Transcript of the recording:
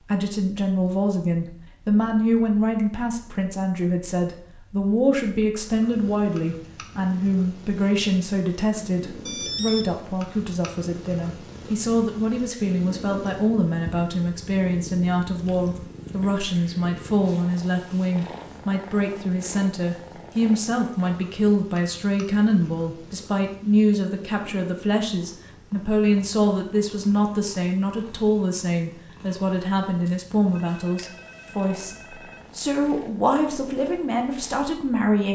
Adjutant General Wolzogen, the man who when riding past Prince Andrew had said "the war should be extended widely," and whom Bagratión so detested, rode up while Kutúzov was at dinner. He saw that what he was feeling was felt by all the men about him experienced in the art of war. The Russians might fall on his left wing, might break through his center, he himself might be killed by a stray cannonball. Despite news of the capture of the flèches, Napoleon saw that this was not the same, not at all the same, as what had happened in his former battles. Voice: "So wives of living men have started marrying.